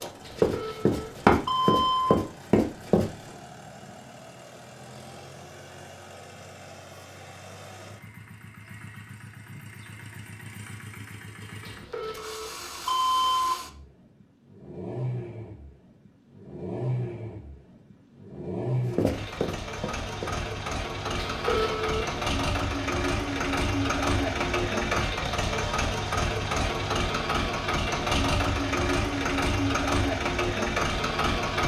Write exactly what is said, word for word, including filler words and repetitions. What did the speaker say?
(no speech)